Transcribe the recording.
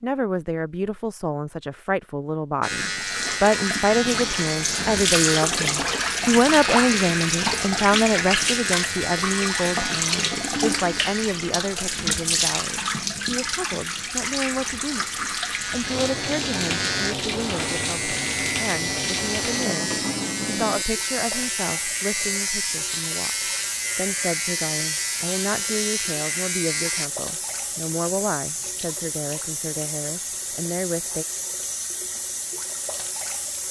Never was there a beautiful soul in such a frightful little body. But in spite of his appearance, everybody loved him. He went up and examined it, and found that it rested against the ebony and gold panel, just like any of the other pictures in the gallery. He was puzzled, not knowing what to do, until it occurred to him to see if the window would help him. And, looking at the mirror, he saw a picture of himself lifting the picture from the wall. Then said Sir Gawain, "I will not hear your tales nor be of your counsel. No more will I," said Sir Gareth and Sir Gaheris, and therewith they